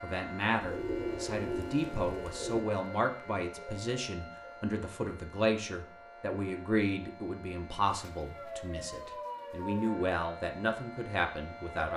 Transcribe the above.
For that matter, the site of the depot was so well marked by its position under the foot of the glacier that we agreed it would be impossible to miss it. And we knew well that nothing could happen without